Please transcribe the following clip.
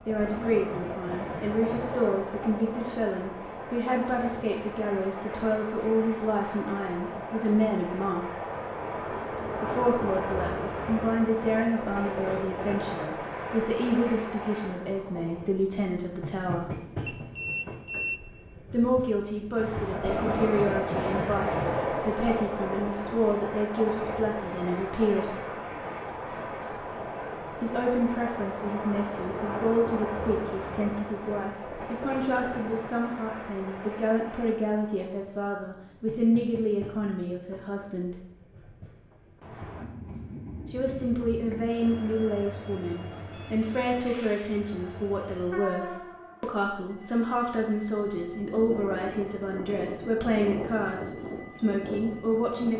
There are degrees in crime. In Rufus Dawes, the convicted felon, who had but escaped the gallows to toil for all his life in irons, was a man of mark. The fourth Lord Bellasis combined the daring of Armigell the adventurer with the evil disposition of Esme, the lieutenant of the Tower. The more guilty boasted of their superiority in vice. The petty criminals swore that their guilt was blacker than it appeared. His open preference for his nephew had galled to the quick his sensitive wife, who contrasted with some heart pains the gallant prodigality of her father with the niggardly economy of her husband. She was simply a vain, middle-aged woman, and Freya took her attentions for what they were worth. In the castle, some half-dozen soldiers in all varieties of undress were playing at cards, smoking, or watching the